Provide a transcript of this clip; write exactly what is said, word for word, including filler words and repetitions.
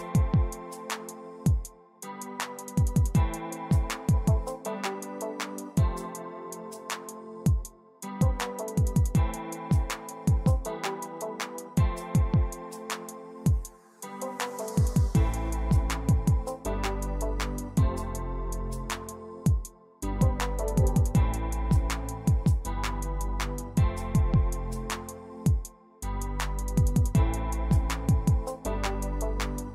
(no speech)